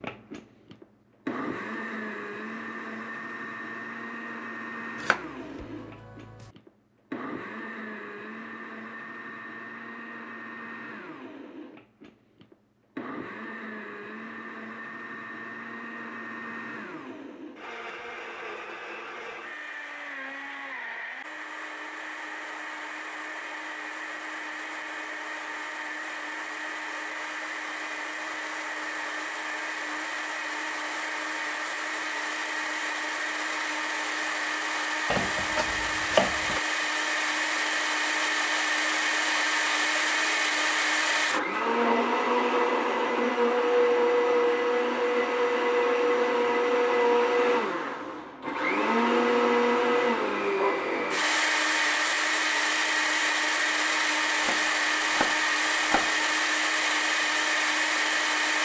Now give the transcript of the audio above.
(no speech)